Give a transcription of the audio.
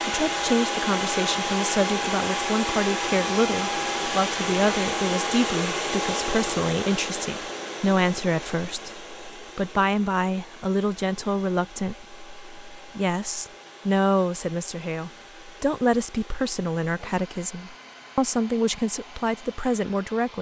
He tried to change the conversation from a subject about which one party cared little, while to the other it was deeply, because personally, interesting. No answer at first, but by and by a little gentle, reluctant "Yes." "No," said Mr. Hale. "Don't let us be personal in our catechism. Something which can apply to the present more directly.